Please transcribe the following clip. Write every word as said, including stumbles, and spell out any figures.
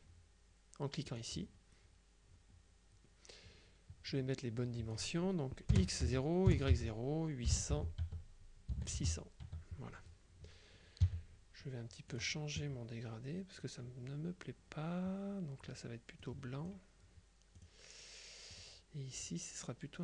en cliquant ici. Je vais mettre les bonnes dimensions, donc x zéro, y zéro, huit cents, six cents. Voilà. Je vais un petit peu changer mon dégradé parce que ça ne me plaît pas. Donc là, ça va être plutôt blanc. Et ici, ce sera plutôt